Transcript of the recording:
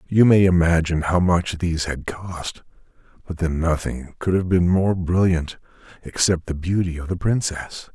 You may imagine how much these had cost, but then nothing could have been more brilliant except the beauty of the princess.